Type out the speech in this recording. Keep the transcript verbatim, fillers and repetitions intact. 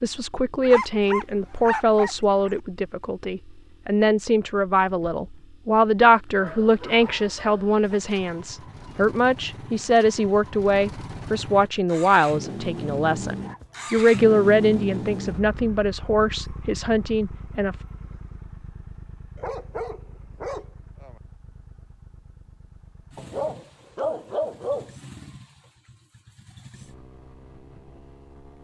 This was quickly obtained, and the poor fellow swallowed it with difficulty, and then seemed to revive a little, while the doctor, who looked anxious, held one of his hands. "Hurt much?" he said as he worked away, first watching the while as if taking a lesson. Your regular Red Indian thinks of nothing but his horse, his hunting, and a